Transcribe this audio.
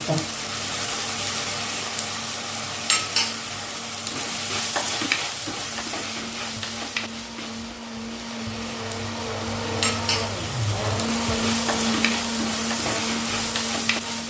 (no speech)